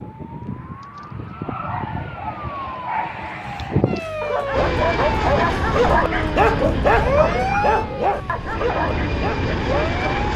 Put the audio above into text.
(no speech)